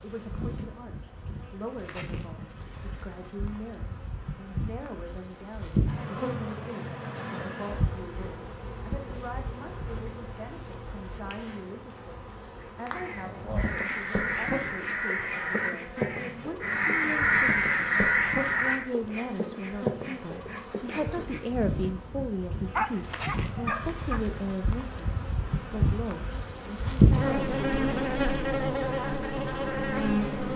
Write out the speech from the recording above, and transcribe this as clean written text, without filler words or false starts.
It was a pointed arch, lower than the vault, which gradually narrowed, and narrower than the gallery, closing it in, and the vault grew in, and it derived much religious benefit from trying religious books, as I have already excellent proofs of the word. What Grandier's manners were not simple. He had not the air of being wholly at his peace, and respecting the air of mystery, he spoke low, and